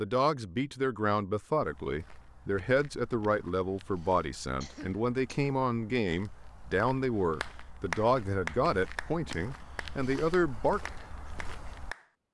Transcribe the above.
The dogs beat their ground methodically, their heads at the right level for body scent, and when they came on game, down they were, the dog that had got it pointing, and the other barking.